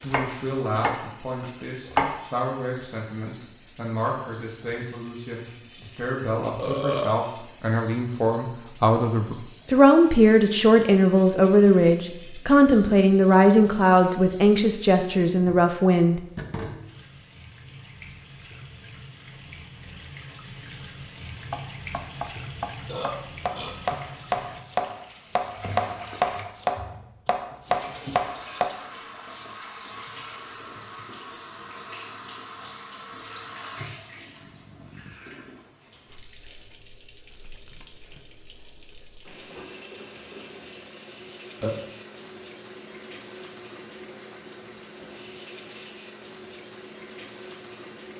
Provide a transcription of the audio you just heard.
Which will allow for point-of-this sour grape sentiment and mark her disdain for Lucian. Bella took herself and her lean form out of the room. Throne peered at short intervals over the ridge, contemplating the rising clouds with anxious gestures in the rough wind.